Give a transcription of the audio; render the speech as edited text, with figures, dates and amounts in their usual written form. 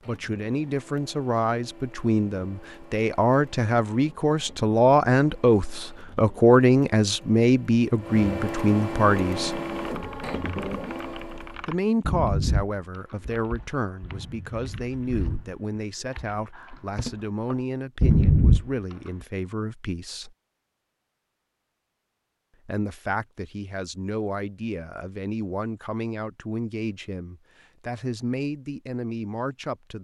But should any difference arise between them, they are to have recourse to law and oaths, according as may be agreed between the parties. The main cause, however, of their return was because they knew that when they set out, Lacedaemonian opinion was really in favor of peace. And the fact that he has no idea of any one coming out to engage him, that has made the enemy march up to